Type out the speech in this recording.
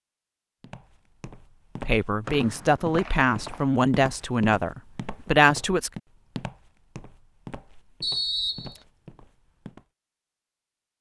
Paper being stealthily passed from one desk to another, but as to its